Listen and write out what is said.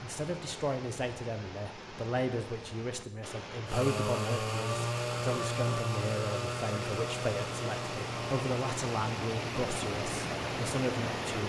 instead of destroying his hated enemy, the labours which Eurystheus had imposed upon Hercules from the strength of the hero and fame for which fate had selected, over the latter land ruled Briseis, the son of Neptune,